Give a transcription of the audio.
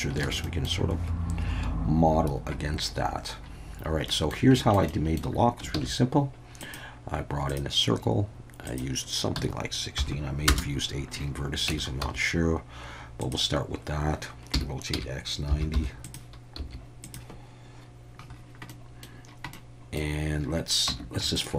there, so we can sort of model against that. All right, so here's how I made the lock. It's really simple. I brought in a circle. I used something like 16. I may have used 18 vertices, I'm not sure, but we'll start with that. Rotate X 90. And let's just